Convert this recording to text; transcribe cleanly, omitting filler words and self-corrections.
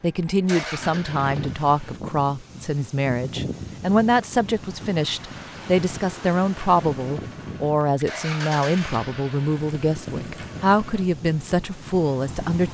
They continued for some time to talk of Crofts and his marriage, and when that subject was finished, they discussed their own probable, or as it seemed now improbable, removal to Guestwick. How could he have been such a fool as to undertake